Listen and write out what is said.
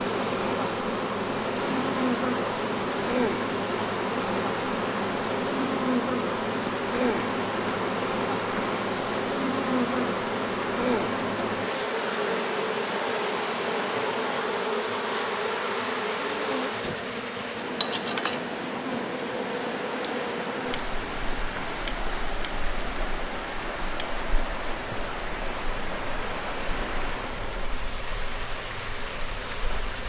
(no speech)